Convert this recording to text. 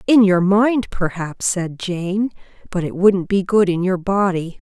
"In your mind, perhaps," said Jane, "but it wouldn't be good in your body."